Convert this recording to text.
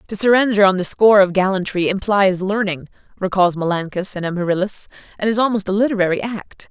To surrender on the score of gallantry implies learning, recalls Melanchthus and Amaryllis, and is almost a literary act.